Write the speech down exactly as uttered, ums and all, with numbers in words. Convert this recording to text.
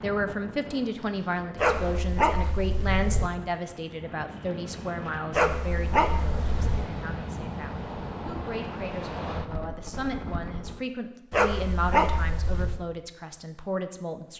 There were from fifteen to twenty violent explosions, and a great landslide devastated about thirty square miles of buried many villages in the Kangxi Valley. Two great craters form Roa. The summit one has frequently in modern times overflowed its crest and poured its molten